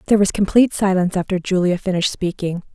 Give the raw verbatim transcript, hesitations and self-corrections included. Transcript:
There was complete silence after Julia finished speaking.